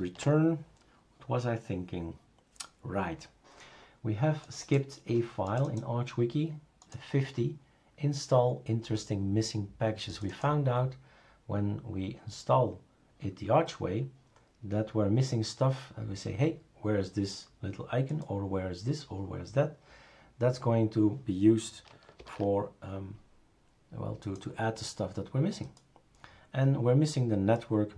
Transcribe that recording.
Return. What was I thinking? Right. We have skipped a file in ArchWiki, 50, install interesting missing packages. We found out when we install it the Arch way that we're missing stuff, and we say, hey, where is this little icon, or where is this, or where is that? That's going to be used for well, to add the stuff that we're missing. And we're missing the network